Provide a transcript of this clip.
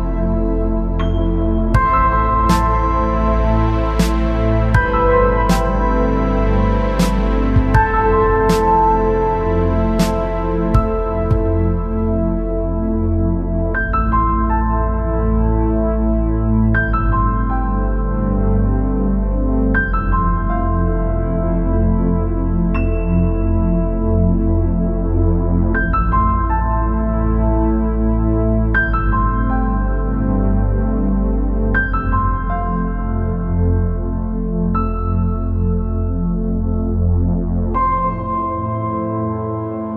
(no speech)